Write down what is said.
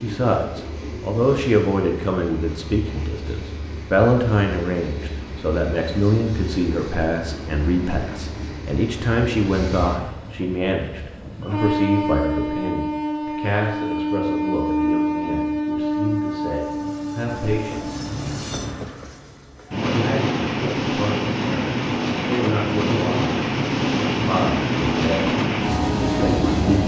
Besides, although she avoided coming within speaking distance, Valentine arranged so that Maximilian could see her pass and repass, and each time she went by, she managed, unperceived by her companion, to cast an expressive look at the young man, which seemed to say, "Have patience." Her Majesty was in front of them. They were not worth while. Fine, she said. His face was deep